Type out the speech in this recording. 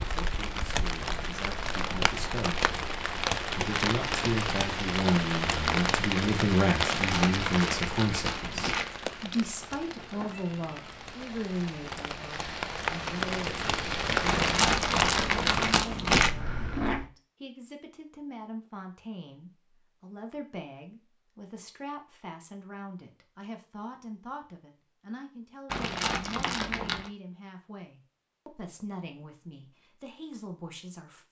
is actually called the stone. Because do not feel badly warning not to do anything rash, even anything that's of consequence. Despite all the love we really made by her, I really he exhibited to Madame Fontaine a leather bag with a strap fastened round it. I have thought and thought of it, and I can tell you that I'm more than ready to meet him halfway. Help us nutting with me. The hazel bushes are